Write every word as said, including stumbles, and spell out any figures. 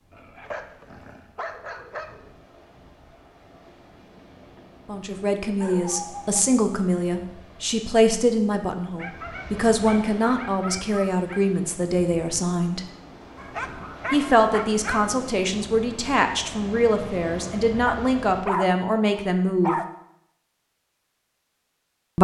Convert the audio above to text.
Bunch of red camellias, a single camellia. She placed it in my buttonhole, because one cannot always carry out agreements the day they are signed. He felt that these consultations were detached from real affairs and did not link up with them or make them move.